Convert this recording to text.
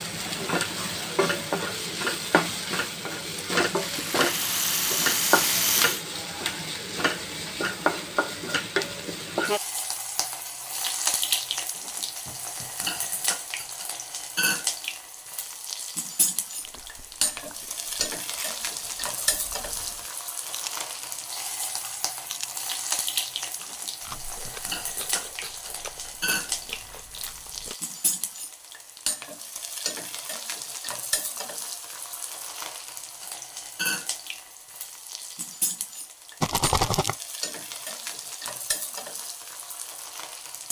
(no speech)